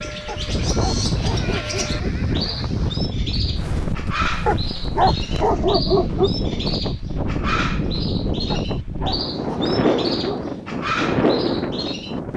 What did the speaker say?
(no speech)